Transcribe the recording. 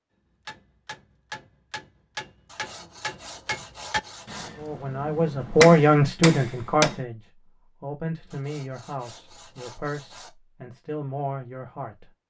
When I was a poor young student in Carthage, opened to me your house, your purse, and still more your heart.